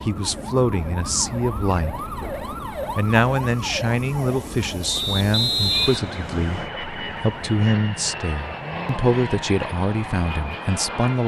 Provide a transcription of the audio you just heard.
He was floating in a sea of light, and now and then shining little fishes swam inquisitively up to him and stared. She told her that she had already found him and spun the